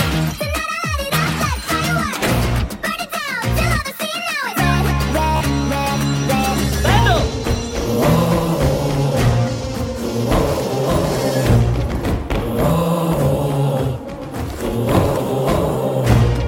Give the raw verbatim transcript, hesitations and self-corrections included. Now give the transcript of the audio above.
(no speech)